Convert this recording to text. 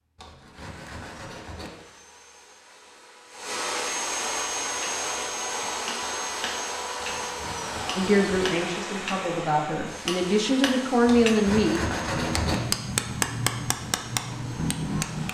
Dear grew anxious and troubled about her. In addition to the cornmeal and meat,